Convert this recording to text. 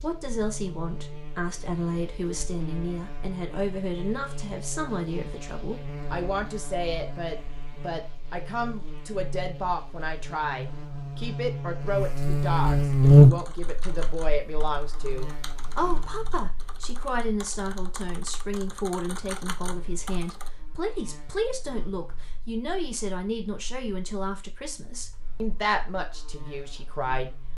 "What does Elsie want?" asked Adelaide, who was standing near, and had overheard enough to have some idea of the trouble. "I want to say it, but I come to a dead balk when I try. Keep it or throw it to the dogs, if you won't give it to the boy it belongs to." "Oh, Papa!" she cried in a startled tone, springing forward and taking hold of his hand. "Please, please don't look. You know you said I need not show you until after Christmas." "That much to you," she cried.